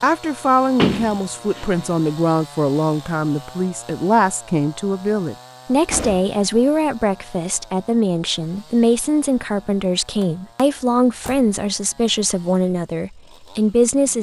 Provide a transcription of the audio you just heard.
After following the camel's footprints on the ground for a long time, the police at last came to a village. Next day, as we were at breakfast at the mansion, the masons and carpenters came. Lifelong friends are suspicious of one another, and business is